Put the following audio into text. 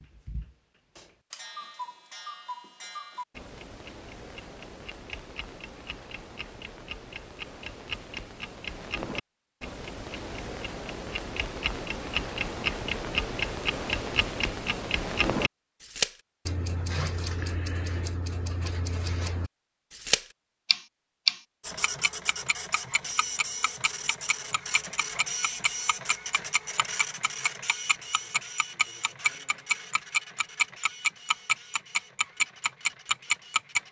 (no speech)